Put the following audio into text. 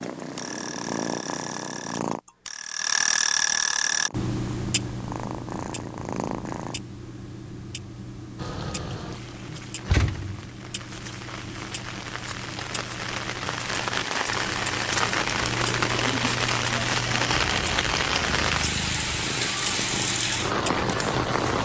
(no speech)